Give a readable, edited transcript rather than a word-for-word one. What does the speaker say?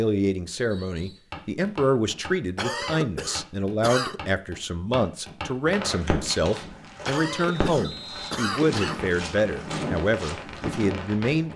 humiliating ceremony, the emperor was treated with kindness and allowed, after some months, to ransom himself and return home. He would have fared better, however, if he had remained